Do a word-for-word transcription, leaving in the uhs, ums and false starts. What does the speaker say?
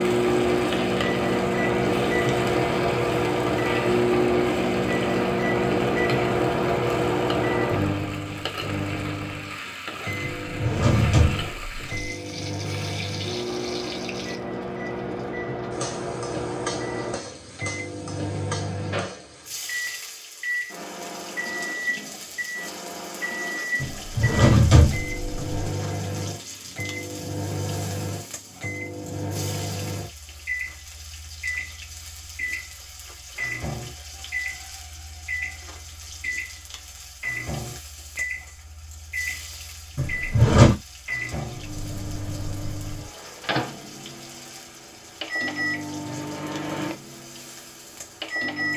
(no speech)